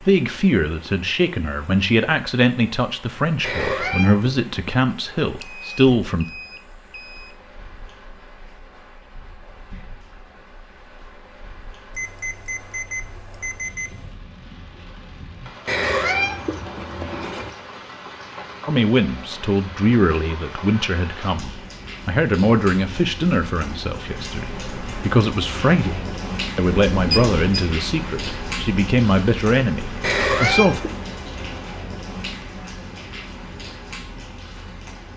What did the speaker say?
vague fear that had shaken her when she had accidentally touched the French port on her visit to Camp's Hill, still from Tommy Wims told drearily that winter had come. I heard him ordering a fish dinner for himself yesterday. Because it was Friday, I would let my brother into the secret. She became my bitter enemy. I saw